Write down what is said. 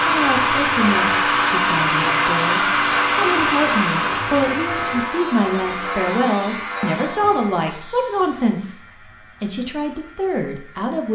Close enough, replied Miss Sparrow. "Come and help me, or at least receive my last farewell." "Never saw the like! What nonsense!" And she tried the third, out of